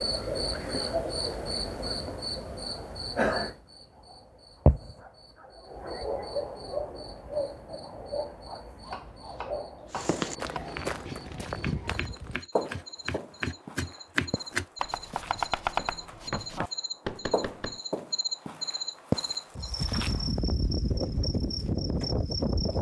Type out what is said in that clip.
(no speech)